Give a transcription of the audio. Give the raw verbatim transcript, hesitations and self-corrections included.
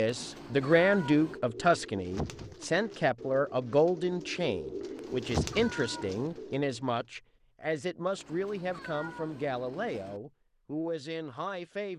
The Grand Duke of Tuscany sent Kepler a golden chain, which is interesting inasmuch as it must really have come from Galileo, who was in high favor